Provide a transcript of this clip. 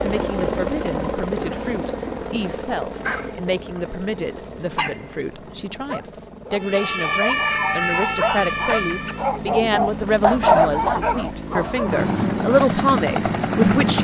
in making the forbidden permitted fruit, Eve fell. In making the permitted the forbidden fruit, she triumphs. Degradation of rank, an aristocratic prelude, began what the revolution was to complete. Her finger, a little pomade, with which she